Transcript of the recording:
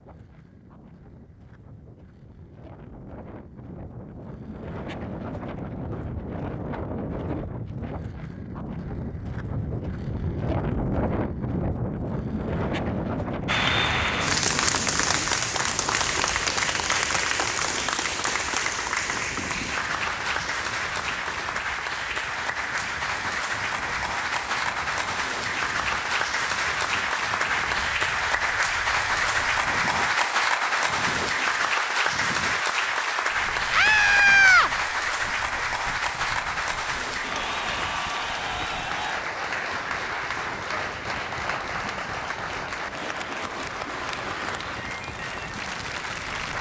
(no speech)